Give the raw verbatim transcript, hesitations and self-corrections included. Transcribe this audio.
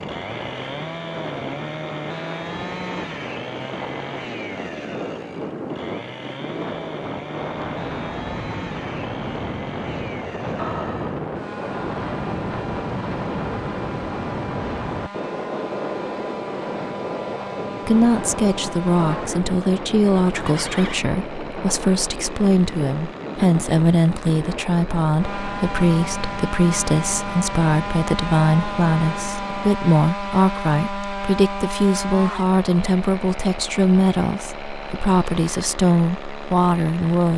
Could not sketch the rocks until their geological structure was first explained to him. Hence, evidently, the tripod, the priest, the priestess, inspired by the divine Gladys. Whitmore, Arkwright, predict the fusible, hard, and temperable texture of metals, the properties of stone, water, and wood.